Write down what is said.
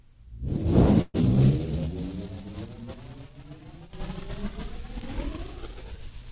(no speech)